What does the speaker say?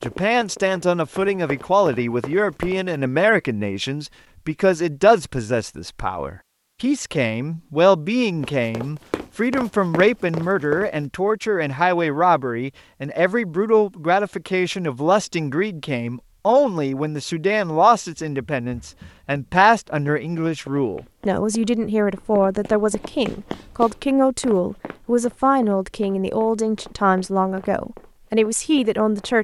Japan stands on a footing of equality with European and American nations because it does possess this power. Peace came, well-being came, freedom from rape and murder and torture and highway robbery, and every brutal gratification of lust and greed came only when the Sudan lost its independence and passed under English rule. No, as you didn't hear it afore, that there was a king called King O'Toole, who was a fine old king in the old ancient times long ago, and it was he that owned the church